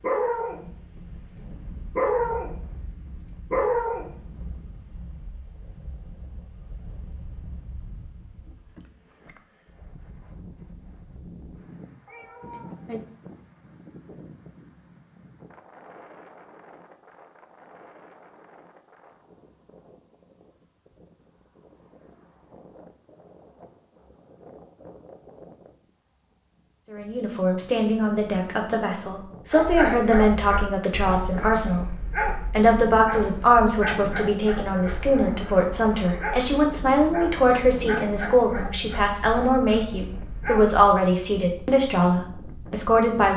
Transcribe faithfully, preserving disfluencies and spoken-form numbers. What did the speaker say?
はい。In uniform standing on the deck of the vessel. Sylvia heard the men talking of the Charleston arsenal, and of the boxes of arms which were to be taken on the schooner to Fort Sumter. As she went smilingly toward her seat in the schoolroom, she passed Eleanor Mayhew, who was already seated, and Estralla, escorted by